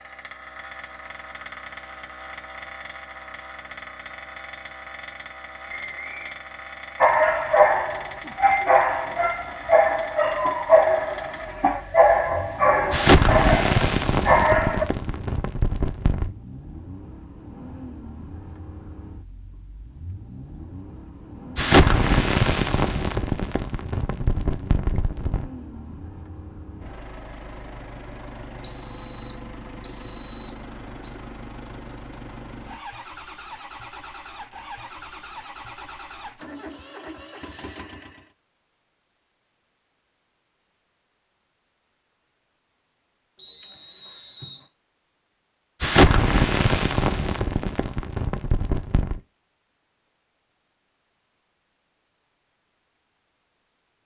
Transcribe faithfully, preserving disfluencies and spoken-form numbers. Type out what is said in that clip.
(no speech)